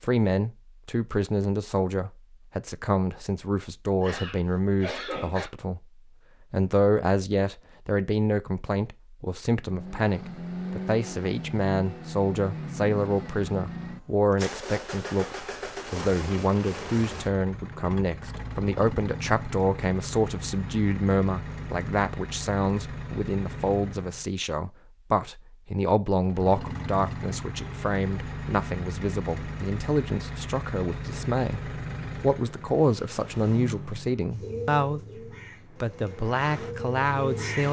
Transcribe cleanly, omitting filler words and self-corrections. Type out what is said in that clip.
3 men, 2 prisoners and a soldier, had succumbed since Rufus Dawes had been removed to the hospital, and though as yet there had been no complaint or symptom of panic, the face of each man, soldier, sailor or prisoner wore an expectant look, as though he wondered whose turn would come next. From the opened trapdoor came a sort of subdued murmur, like that which sounds within the folds of a seashell, but in the oblong block of darkness which it framed, nothing was visible. The intelligence struck her with dismay. What was the cause of such an unusual proceeding? But the black clouds sailed